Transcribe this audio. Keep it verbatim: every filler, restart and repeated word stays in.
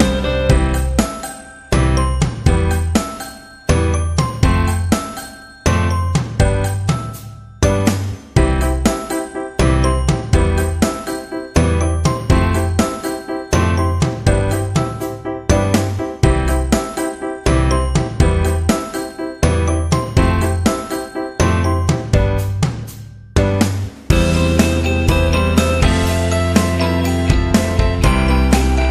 (no speech)